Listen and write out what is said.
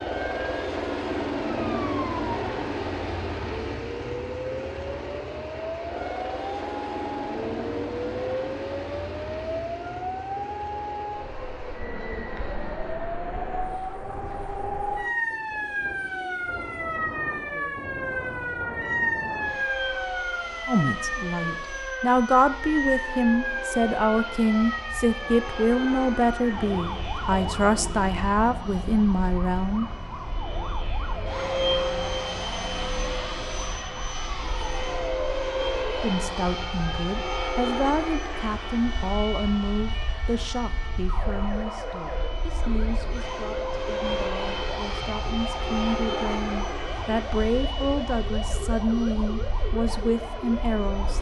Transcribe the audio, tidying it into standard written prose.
Light. Now God be with him, said our King, sith it will no better be. I trust I have within my realm been stout and good, as valiant captain all unmoved, the shock he firmly stood. This news was brought to Edinburgh, where Scotland's king did reign, that brave Earl Douglas suddenly was with an arrow